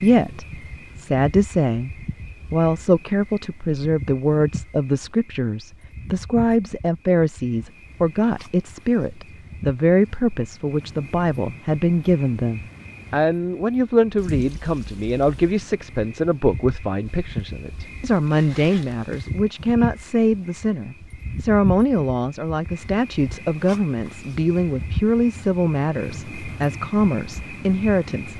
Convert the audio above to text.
Yet, sad to say, while so careful to preserve the words of the Scriptures, the scribes and Pharisees forgot its spirit, the very purpose for which the Bible had been given them. And when you've learned to read, come to me, and I'll give you 6 and a book with fine pictures in it. These are mundane matters which cannot save the sinner. Ceremonial laws are like the statutes of governments dealing with purely civil matters, as commerce, inheritance,